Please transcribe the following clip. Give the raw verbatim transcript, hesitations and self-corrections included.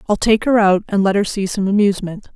I'll take her out and let her see some amusement.